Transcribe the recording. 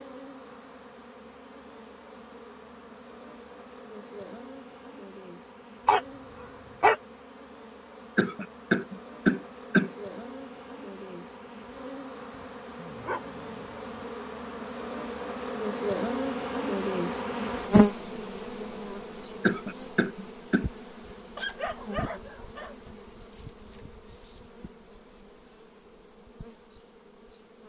(no speech)